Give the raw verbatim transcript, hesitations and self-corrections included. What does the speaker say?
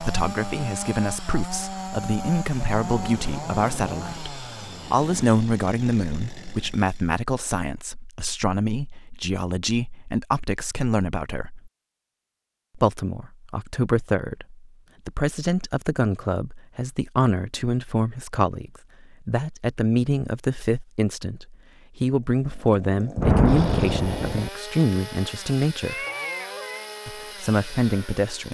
Photography has given us proofs of the incomparable beauty of our satellite. All is known regarding the moon, which mathematical science, astronomy, geology, and optics can learn about her. Baltimore, October third. The president of the Gun Club has the honor to inform his colleagues that at the meeting of the fifth instant, he will bring before them a communication of an extremely interesting nature. Some offending pedestrians